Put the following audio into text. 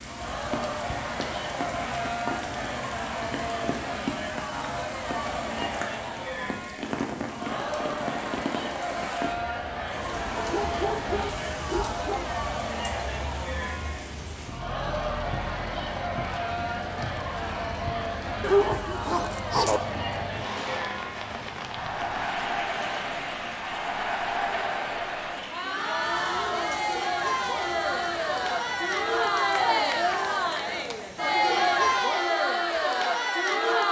(no speech)